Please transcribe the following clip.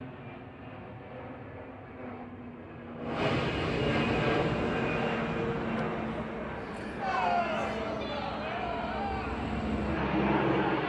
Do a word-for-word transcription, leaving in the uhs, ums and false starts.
(no speech)